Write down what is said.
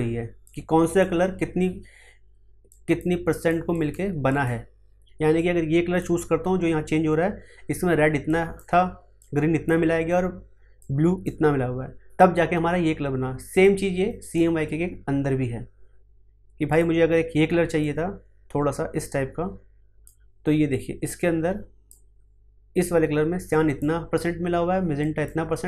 रही है कि कौन सा कलर कितनी परसेंट को मिलके बना है। यानी कि अगर ये कलर चूज़ करता हूँ जो यहाँ चेंज हो रहा है, इसमें रेड इतना था, ग्रीन इतना मिलाया गया और ब्लू इतना मिला हुआ है, तब जाके हमारा ये कलर बना। सेम चीज़ ये CMYK के अंदर भी है कि भाई मुझे अगर एक ये कलर चाहिए था थोड़ा सा इस टाइप का, तो ये देखिए इसके अंदर इस वाले कलर में सियान इतना % मिला हुआ है, मेजेंटा इतना %,